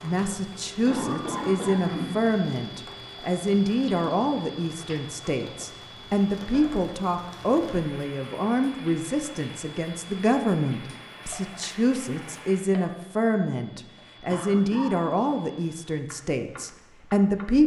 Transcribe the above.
Massachusetts is in a ferment, as indeed are all the eastern states, and the people talk openly of armed resistance against the government. Massachusetts is in a ferment, as indeed are all the eastern states, and the people